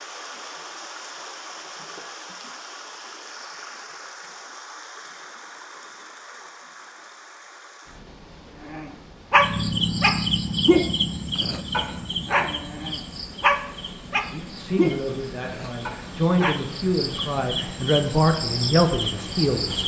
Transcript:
Joined in the hue and cry and ran barking and yelping at his heels.